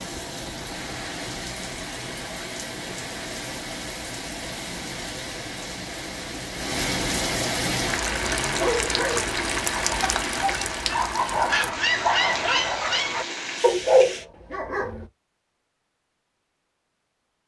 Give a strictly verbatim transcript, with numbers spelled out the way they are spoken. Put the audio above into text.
(no speech)